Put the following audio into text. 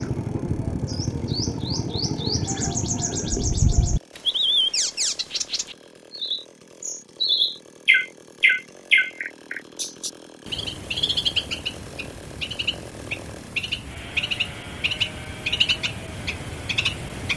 (no speech)